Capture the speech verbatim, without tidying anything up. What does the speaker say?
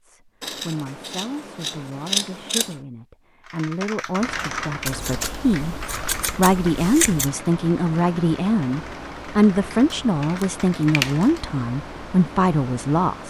when Marcellus was the water with sugar in it, and little oyster crackers for tea, Raggedy Andy was thinking of Raggedy Ann, and the French doll was thinking of one time when Fido was lost.